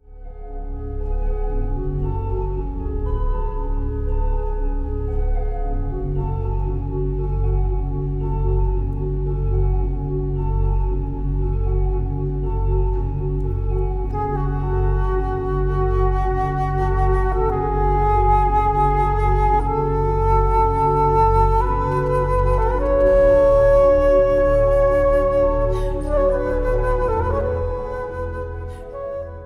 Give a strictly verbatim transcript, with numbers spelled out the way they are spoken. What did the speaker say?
(no speech)